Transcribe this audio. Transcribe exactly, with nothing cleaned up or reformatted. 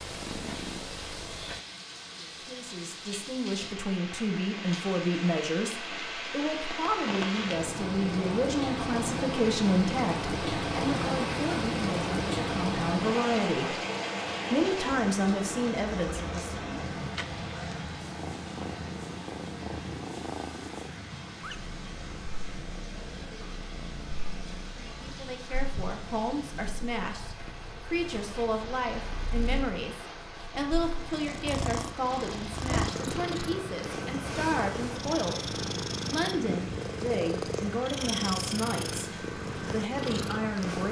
Cases distinguish between two-beat and four-beat measures, it will probably be best to leave the original classification intact and record four-beat measure as a compound variety. Many times I have seen evidence of this. People they care for, homes are smashed, creatures full of life and memories, and little peculiar gifts are scalded and smashed, torn to pieces, and starved and spoiled. London, day, and guarding the house nights. The heavy iron